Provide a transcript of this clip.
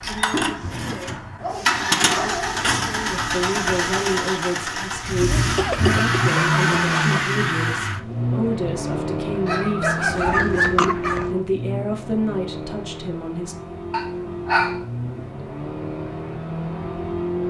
The river running over its cascades and odors of decaying leaves surrounded him, and the air of the night touched him on his